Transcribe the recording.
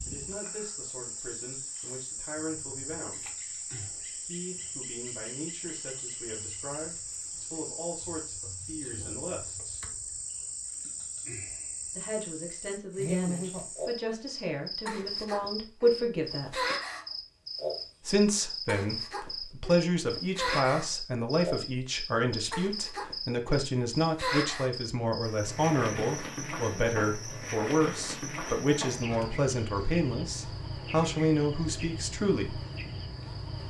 Is not this the sort of prison in which the tyrant will be bound? He who, being by nature such as we have described, is full of all sorts of fears and lusts. The hedge was extensively damaged, but Justice Hare, to whom it belonged, would forgive that. Since, then, the pleasures of each class and the life of each are in dispute, and the question is not which life is more or less honorable, or better or worse, but which is the more pleasant or painless, how shall we know who speaks truly?